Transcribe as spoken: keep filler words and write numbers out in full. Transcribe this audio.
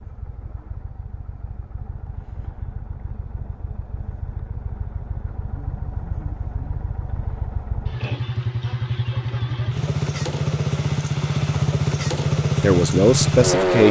There was no specification